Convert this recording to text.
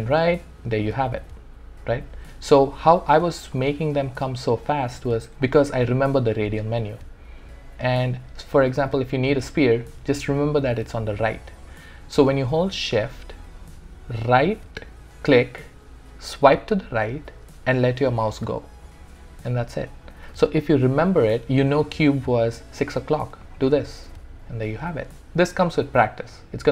right there you have it, right? So how I was making them come so fast was because I remember the radial menu. And for example, if you need a sphere, just remember that it's on the right. So when you hold shift, right click, swipe to the right and let your mouse go, and that's it. So if you remember it, you know cube was 6 o'clock, do this, and there you have it. This comes with practice. It's